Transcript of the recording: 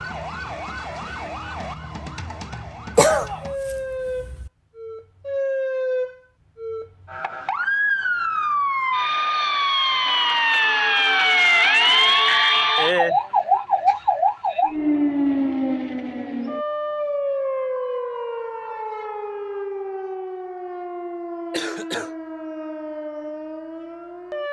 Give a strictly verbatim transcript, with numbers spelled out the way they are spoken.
(no speech)